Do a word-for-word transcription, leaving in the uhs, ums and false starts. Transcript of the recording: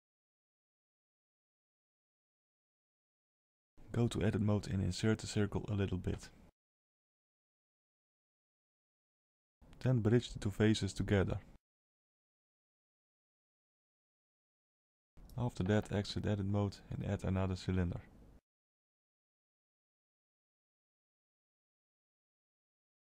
Go to edit mode and insert the circle a little bit. Then bridge the two faces together. After that, exit edit mode and add another cylinder.